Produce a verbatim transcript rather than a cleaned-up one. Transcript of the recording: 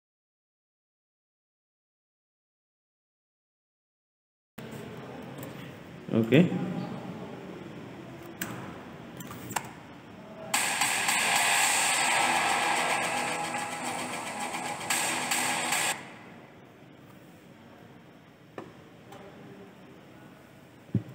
Okay.